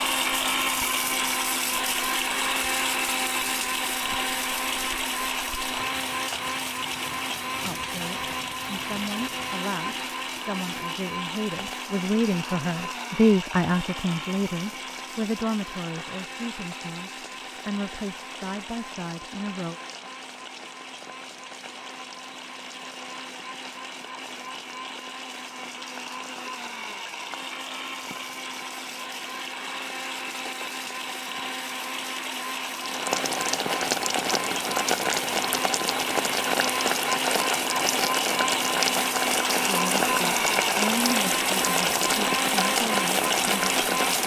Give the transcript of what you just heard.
Someone I greatly hated was waiting for her. These, I ascertained later, were the dormitories or sleeping cells, and were placed side by side in a row.